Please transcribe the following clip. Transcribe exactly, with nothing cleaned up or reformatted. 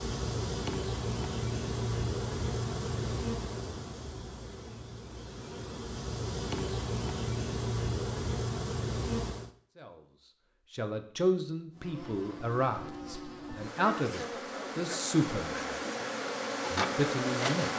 Shall a chosen people arise, and out of it the Superman, bitten in the neck.